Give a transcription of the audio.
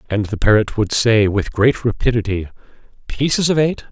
And the parrot would say with great rapidity, "Pieces of 8?